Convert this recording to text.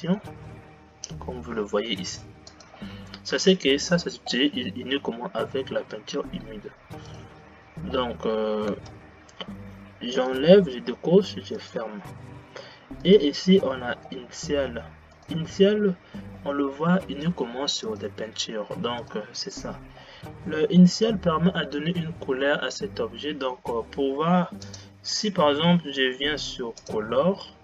comme vous le voyez ici. Sachez que ça c'est uniquement avec la peinture humide. Donc j'enlève, je décoche, je ferme. Et ici on a initial. Initial, on le voit uniquement sur des peintures. Donc c'est ça. Le initial permet à donner une couleur à cet objet. Donc pour voir si par exemple je viens sur color,